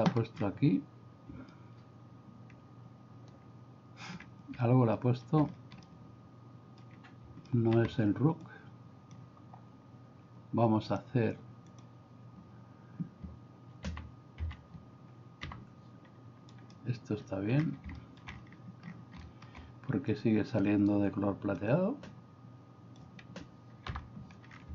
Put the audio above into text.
puesto aquí. Algo lo ha puesto. No es el rook. Vamos a hacer esto. Está bien porque sigue saliendo de color plateado.